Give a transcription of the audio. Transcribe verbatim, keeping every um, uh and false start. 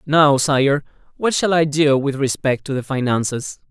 Now, sire, what shall I do with respect to the finances?